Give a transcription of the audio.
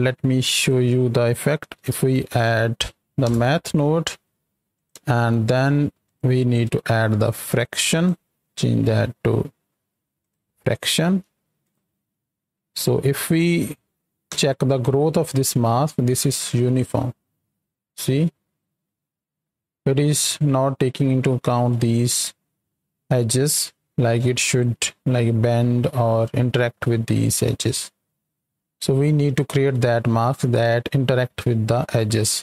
let me show you the effect. If we add the math node and then we need to add the fraction, change that to fraction. So if we check the growth of this mask, this is uniform. See, it is not taking into account these edges, like it should like bend or interact with these edges. So we need to create that mask that interact with the edges.